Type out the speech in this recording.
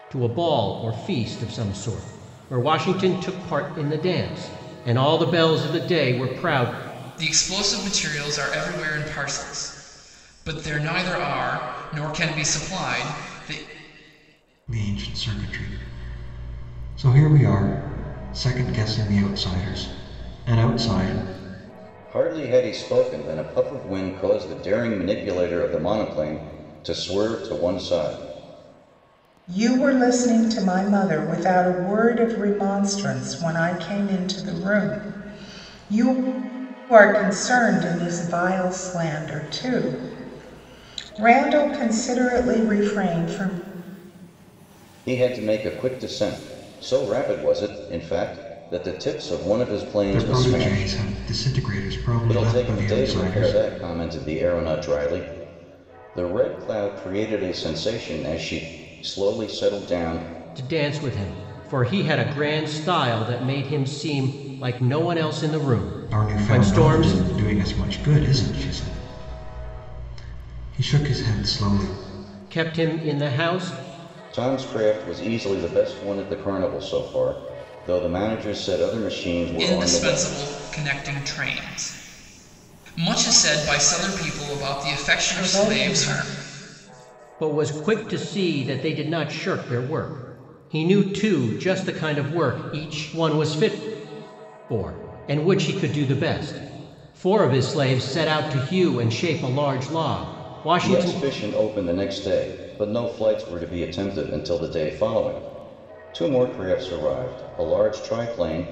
to a ball or feast of some sort, where Washington took part in the dance, and all the belles of the day were proud. The explosive materials are everywhere in parcels, but there neither are, nor can be supplied, the ancient circuitry. So here we are, second-guessing the outsiders, and outside. Hardly had he spoken than a puff of wind caused the daring manipulator of the monoplane to swerve to one side. You were listening to my mother without a word of remonstrance when I came into the room. You are concerned in this vile slander, too. Randall considerately refrained from... He had to make a quick descent. So rapid was it, in fact, that the tips of one of his planes was smashed. Disintegrators probably It'll take him days to repair that, commented the aeronaut dryly. The red cloud created a sensation as she slowly settled down to dance with him, for he had a grand style that made him seem like no one else in the room. Our newfound knowledge isn't doing us much good, is it? She said. He shook his head slowly. Kept him in the house. Tom's craft was easily the best one at the carnival so far, though the managers said other machines were indispensable connecting trains. Much is said by Southern people about the affection of slaves, but was quick to see that they did not shirk their work. He knew, too, just the kind of work each one was fit for, and which he could do the best. 4 of his slaves set out to hew and shape a large log. The exhibition opened the next day, but no flights were to be attempted until the day following. 2 more crafts arrived, a large triplane